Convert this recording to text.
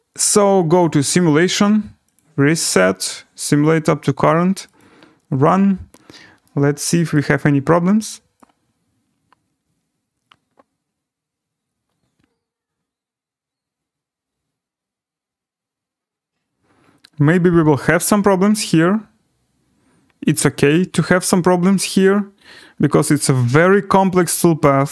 So go to simulation, reset, simulate up to current, run. Let's see if we have any problems. Maybe we will have some problems here. It's okay to have some problems here, because it's a very complex toolpath.